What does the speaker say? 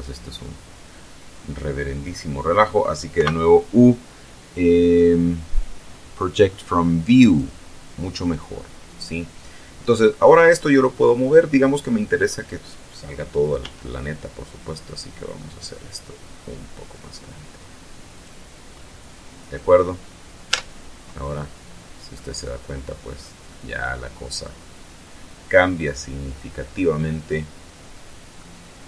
Este es un reverendísimo relajo, así que de nuevo project from view, mucho mejor, ¿sí? Entonces ahora esto yo lo puedo mover, digamos que me interesa que salga todo el planeta, por supuesto, así que vamos a hacer esto un poco más grande. ¿De acuerdo? Ahora, si usted se da cuenta, pues ya la cosa cambia significativamente